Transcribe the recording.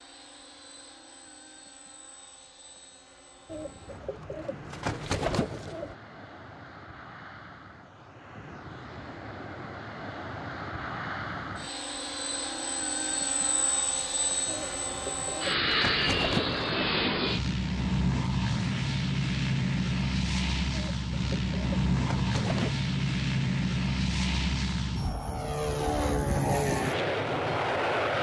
(no speech)